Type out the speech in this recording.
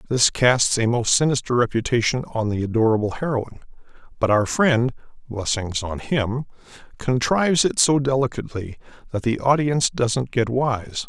This casts a most sinister reputation on the adorable heroine, but our friend, blessings on him, contrives it so delicately that the audience doesn't get wise.